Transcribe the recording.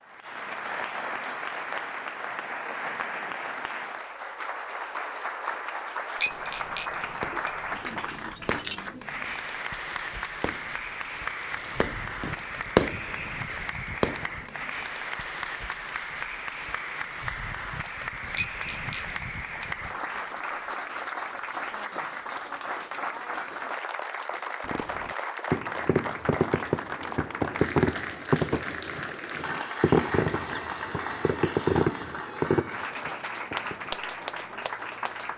(no speech)